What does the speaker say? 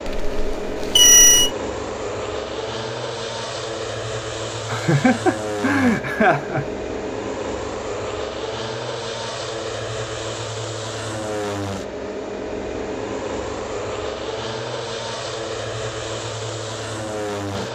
(no speech)